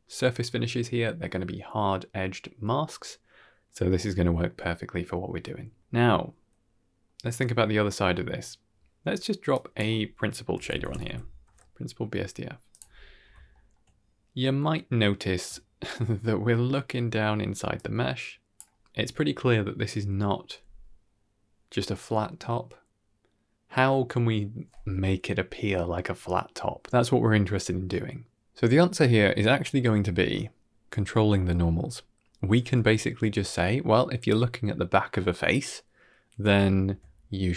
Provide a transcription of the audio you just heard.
surface finishes here, they're going to be hard edged masks. So this is going to work perfectly for what we're doing. Now, let's think about the other side of this. Let's just drop a principled shader on here, principled BSDF. You might notice that we're looking down inside the mesh. It's pretty clear that this is not just a flat top. How can we make it appear like a flat top? That's what we're interested in doing. So the answer here is actually going to be controlling the normals. We can basically just say, well, if you're looking at the back of a face, then you